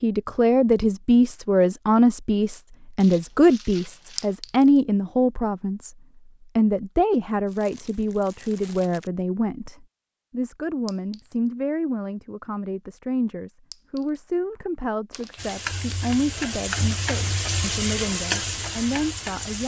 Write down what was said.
He declared that his beasts were as honest beasts and as good beasts as any in the whole province, and that they had a right to be well treated wherever they went. This good woman seemed very willing to accommodate the strangers, who were soon compelled to accept the only 2 beds in the place, from the window, and then saw a